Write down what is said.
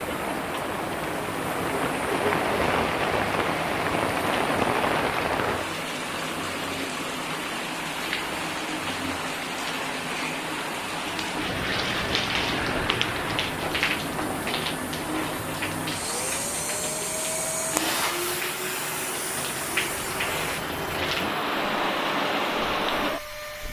(no speech)